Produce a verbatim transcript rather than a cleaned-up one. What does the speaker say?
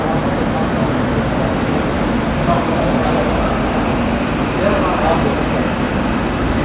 (no speech)